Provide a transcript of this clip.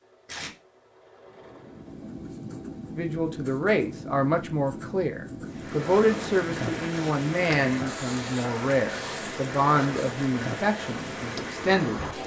Visual to the race are much more clear. Devoted service to any one man becomes more rare. The bond of human affection is extended